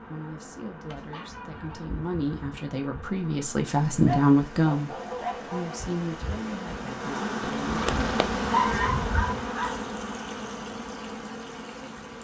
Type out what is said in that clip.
Only sealed letters that contain money after they were previously fastened down with gum. I have seen you turn your head like this before.